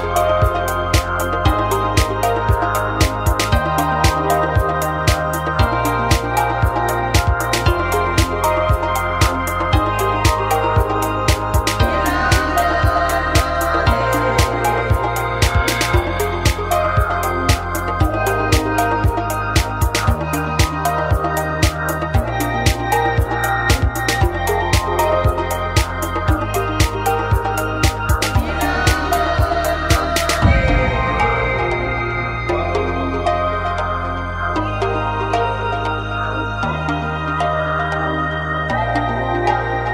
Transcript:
(no speech)